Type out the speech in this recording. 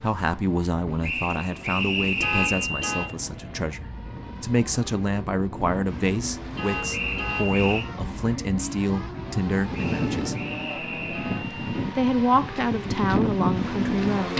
How happy was I when I thought I had found a way to possess myself with such a treasure. To make such a lamp I required a vase, wicks, oil, a flint and steel, tinder, and matches. They had walked out of town along a country road.